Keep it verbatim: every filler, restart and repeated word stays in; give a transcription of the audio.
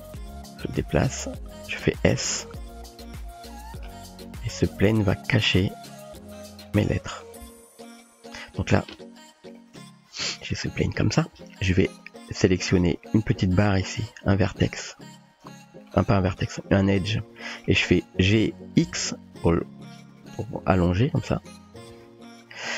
se déplace, je fais S. Et ce plane va cacher mes lettres. Donc là, j'ai ce plane comme ça. Je vais sélectionner une petite barre ici, un vertex. Enfin, pas un vertex, un edge. Et je fais G X pour, pour allonger comme ça.